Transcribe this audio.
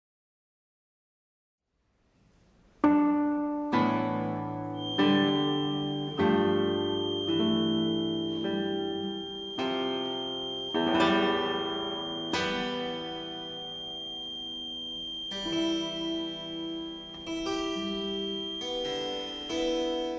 (no speech)